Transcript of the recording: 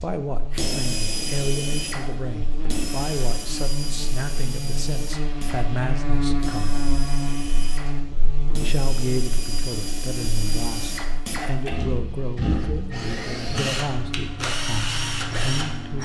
By what? Alienation of the brain. By what sudden snapping of the sense had madness come? We shall be able to control it better than the last, and it will grow weaker and weaker until at last it will pass.